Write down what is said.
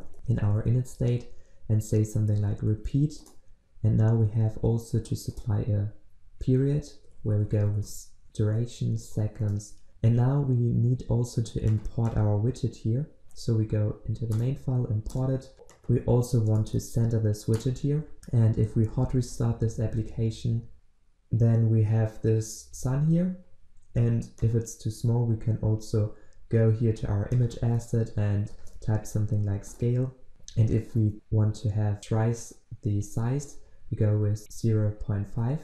in our init state and say something like repeat. And now we have also to supply a period where we go with duration, seconds. And now we need also to import our widget here. So we go into the main file, import it. We also want to center this widget here. And if we hot restart this application, then we have this sun here. And if it's too small, we can also go here to our image asset and type something like scale. And if we want to have twice the size, we go with 0.5.